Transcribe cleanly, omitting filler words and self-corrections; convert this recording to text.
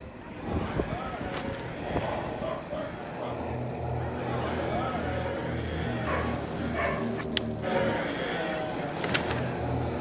(no speech)